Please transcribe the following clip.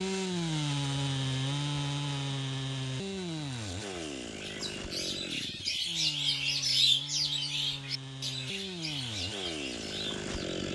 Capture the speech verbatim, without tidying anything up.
(no speech)